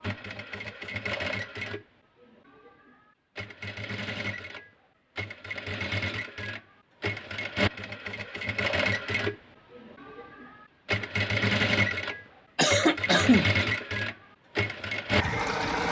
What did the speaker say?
(no speech)